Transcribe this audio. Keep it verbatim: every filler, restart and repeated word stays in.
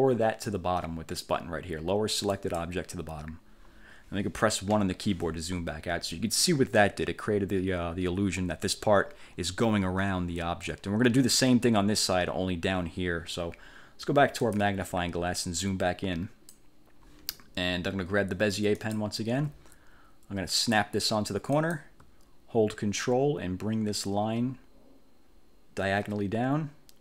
lower that to the bottom with this button right here. Lower selected object to the bottom. And I can press one on the keyboard to zoom back out. So you can see what that did. It created the, uh, the illusion that this part is going around the object. And we're going to do the same thing on this side, only down here. So let's go back to our magnifying glass and zoom back in. And I'm going to grab the Bezier pen once again. I'm going to snap this onto the corner, hold Control, and bring this line diagonally down.